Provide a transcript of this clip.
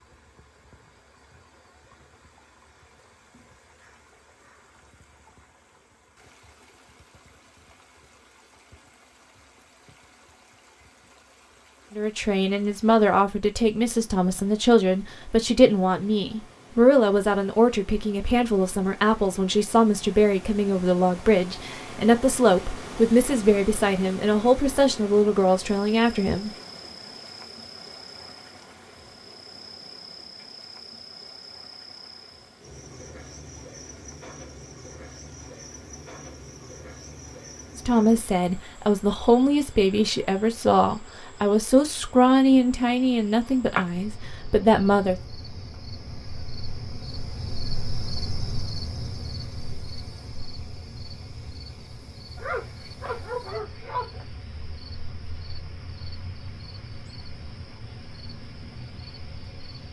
Under a train, and his mother offered to take Mrs. Thomas and the children, but she didn't want me. Marilla was out in the orchard picking a panful of summer apples when she saw Mr. Barry coming over the log bridge, and up the slope, with Mrs. Barry beside him and a whole procession of little girls trailing after him. Mrs. Thomas said I was the homeliest baby she ever saw. I was so scrawny and tiny and nothing but eyes, but that mother